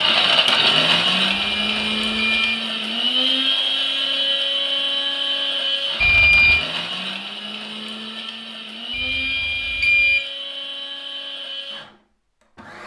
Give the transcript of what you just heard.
(no speech)